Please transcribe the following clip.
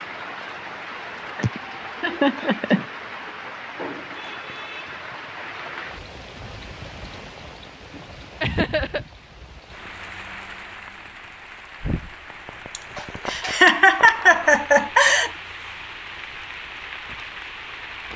(no speech)